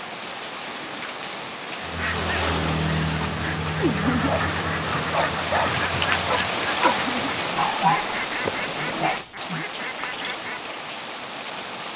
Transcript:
(no speech)